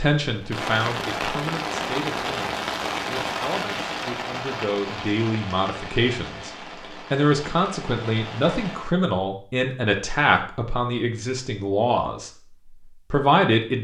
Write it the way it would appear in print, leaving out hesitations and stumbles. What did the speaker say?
Intention to found a permanent state of things with elements which undergo daily modifications, and there is consequently nothing criminal in an attack upon the existing laws, provided it